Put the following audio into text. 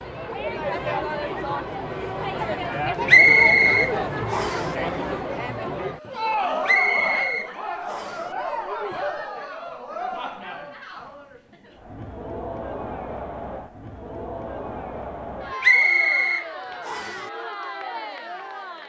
(no speech)